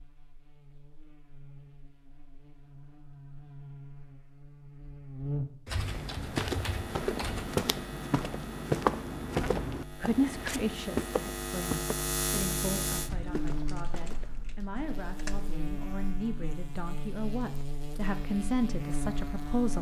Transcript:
Goodness gracious, sitting bolt upright on my straw bed. Am I a rat-loving or inebriated donkey or what, to have consented to such a proposal?